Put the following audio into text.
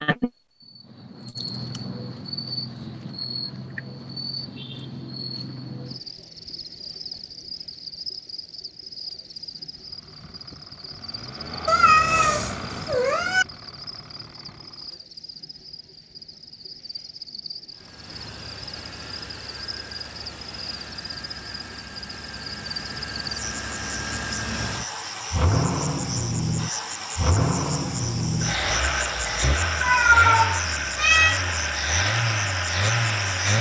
(no speech)